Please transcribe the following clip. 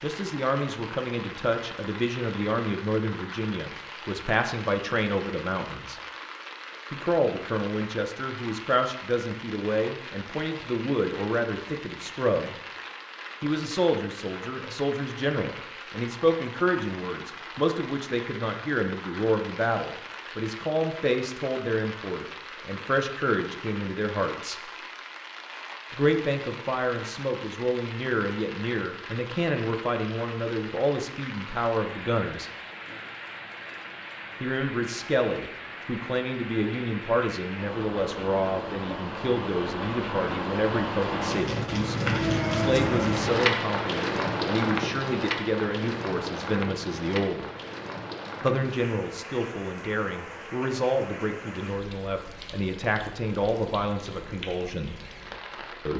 Just as the armies were coming into touch, a division of the Army of Northern Virginia was passing by train over the mountains. He crawled to Colonel Winchester, who was crouched a dozen feet away, and pointed to the wood, or rather thicket of scrub. He was a soldier's general, and he spoke encouraging words, most of which they could not hear amid the roar of the battle, but his calm face told their import, and fresh courage came into their hearts. A great bank of fire and smoke was rolling nearer and yet nearer, and the cannon were fighting one another with all the speed and power of the gunners. He remembered Skelly, who, claiming to be a Union partisan, nevertheless robbed and even killed those of either party whenever he felt it safe to do so. Slade was his Southern complement, and he would surely get together a new force as venomous as the old. Southern generals, skillful and daring, were resolved to break through the Northern left, and the attack attained all the violence of a convulsion.